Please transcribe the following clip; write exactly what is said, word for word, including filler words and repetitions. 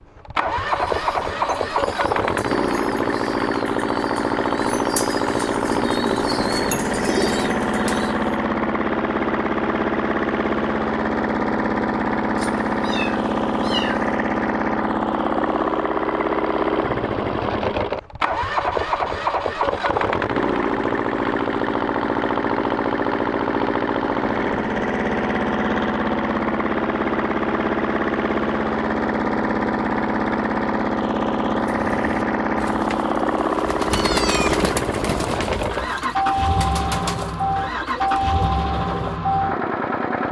(no speech)